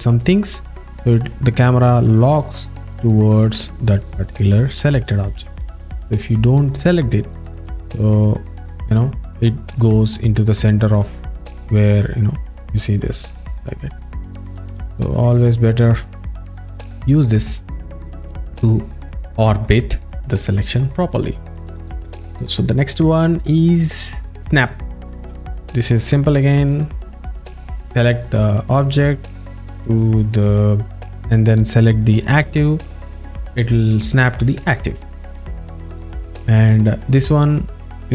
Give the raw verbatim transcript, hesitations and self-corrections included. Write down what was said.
some things. So it, the camera locks towards that particular selected object. If you don't select it, so you know it goes into the center of where you know you see this like it. So always better use this to orbit the selection properly. So the next one is snap. This is simple again. Select the object to the and then select the active. It will snap to the active. And this one